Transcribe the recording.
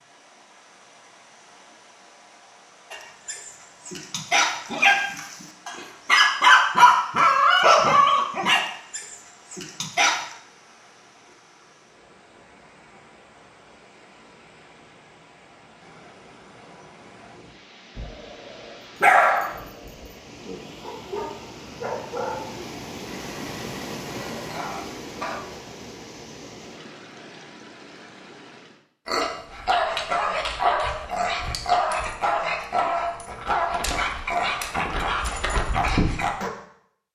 (no speech)